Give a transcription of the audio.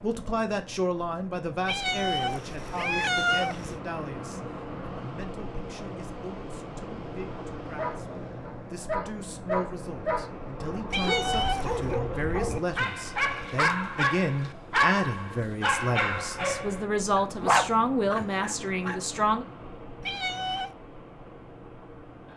Multiply that shoreline by the vast area which had housed the canyons of Dalius. A mental picture is almost too big to grasp. This produced no result, until he tried substituting various letters, then again adding various letters. This was the result of a strong will mastering the strong...